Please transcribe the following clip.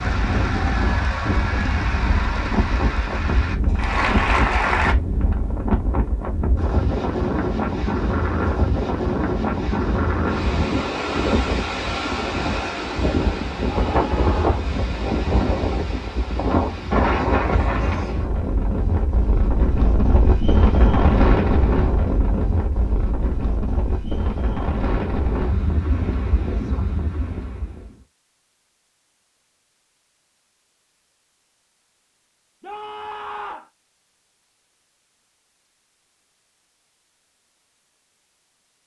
(no speech)